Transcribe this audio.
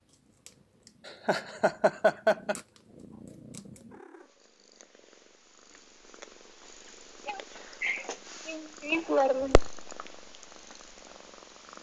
Ini keluar.